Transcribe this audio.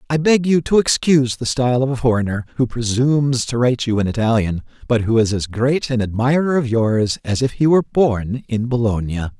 I beg you to excuse the style of a foreigner who presumes to write you in Italian, but who is as great an admirer of yours as if he were born in Bologna.